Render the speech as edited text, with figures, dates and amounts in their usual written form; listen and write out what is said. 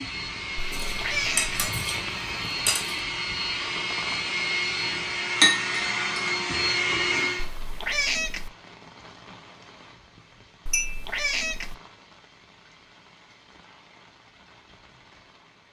(no speech)